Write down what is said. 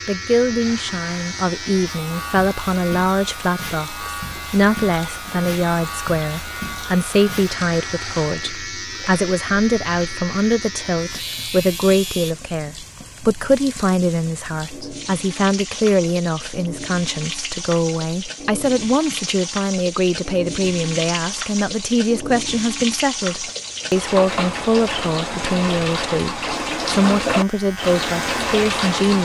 The gilding shine of evening fell upon a large flat box, not less than a yard square, and safely tied with cord, as it was handed out from under the tilt with a great deal of care. But could he find it in his heart, as he found it clearly enough in his conscience, to go away? I said at once that you had finally agreed to pay the premium they ask, and that the tedious question has been settled. Face walking full of thought between the old two, somewhat comforted both by his fierce ingenious